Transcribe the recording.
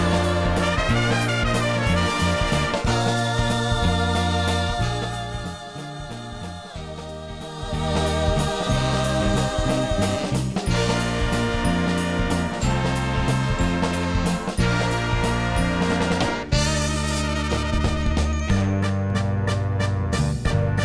(no speech)